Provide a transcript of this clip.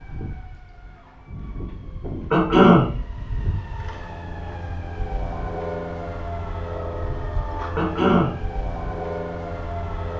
(no speech)